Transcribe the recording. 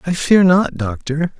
I fear not, doctor.